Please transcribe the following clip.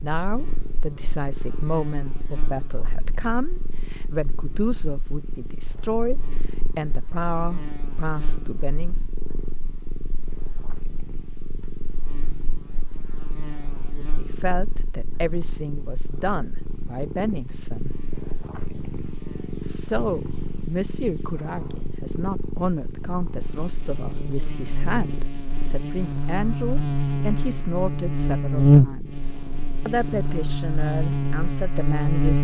Now the decisive moment of battle had come, when Kutuzov would be destroyed and the power passed to Benin's. He felt that everything was done by Bennigsen. So Monsieur Kurágin has not honored Countess Rostova with his hand, said Prince Andrew, and he snorted several times. "Other petitioner," answered the man with